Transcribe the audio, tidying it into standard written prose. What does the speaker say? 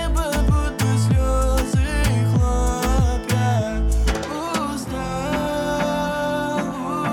(no speech)